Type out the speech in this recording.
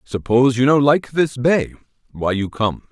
Suppose you no like this bay, why you come?